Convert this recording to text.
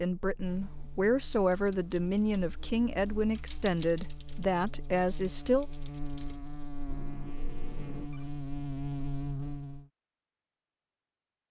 in Britain, wheresoever the dominion of King Edwin extended, that, as is still